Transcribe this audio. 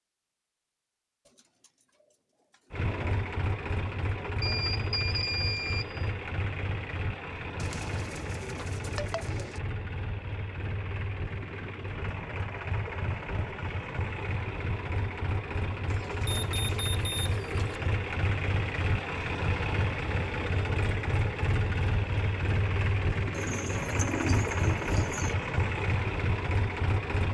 (no speech)